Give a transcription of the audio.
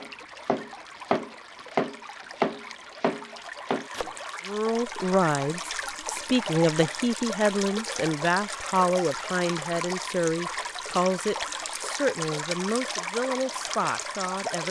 Rural rides. Speaking of the heathy headlands and vast hollow of Hindhead in Surrey, calls it certainly the most villainous spot God ever